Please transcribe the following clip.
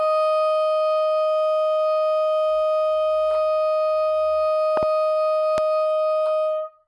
(no speech)